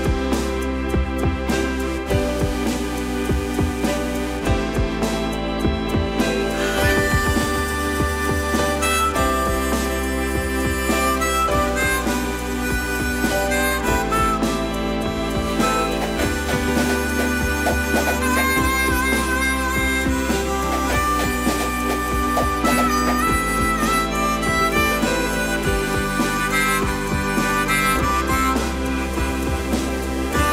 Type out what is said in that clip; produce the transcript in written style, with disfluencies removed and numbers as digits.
(no speech)